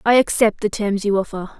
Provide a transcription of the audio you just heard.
I accept the terms you offer.